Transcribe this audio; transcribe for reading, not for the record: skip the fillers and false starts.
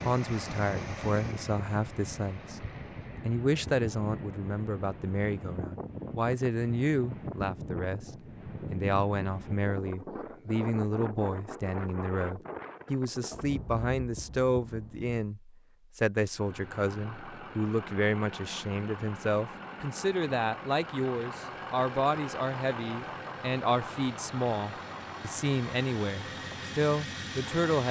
Hans was tired before he saw half the sights, and he wished that his aunt would remember about the merry-go-round. "Wiser than you," laughed the rest, and they all went off merrily, leaving the little boy standing in the road. "He was asleep behind the stove at the inn," said their soldier cousin, who looked very much ashamed of himself. "Consider that, like yours, our bodies are heavy and our feet small to see him anywhere." Still, the turtle